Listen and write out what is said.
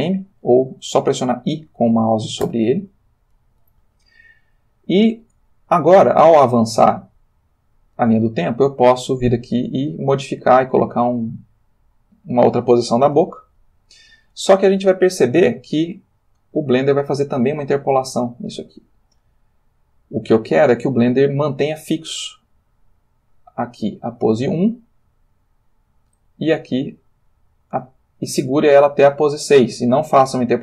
ou só pressionar I com o mouse sobre ele. E agora, ao avançar a linha do tempo, eu posso vir aqui e modificar e colocar uma outra posição da boca. Só que a gente vai perceber que o Blender vai fazer também uma interpolação nisso aqui. O que eu quero é que o Blender mantenha fixo aqui a pose 1 e aqui e segure ela até a pose 6 e não faça uma interpolação